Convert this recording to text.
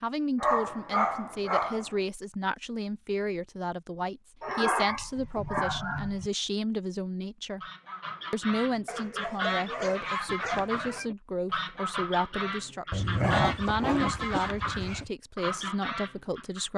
Having been told from infancy that his race is naturally inferior to that of the whites, he assents to the proposition and is ashamed of his own nature. There's no instance upon record of so prodigious a growth or so rapid a destruction. The manner in which the latter change takes place is not difficult to describe.